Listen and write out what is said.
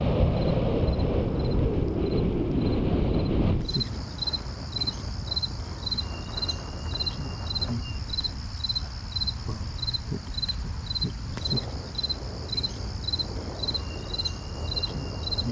(no speech)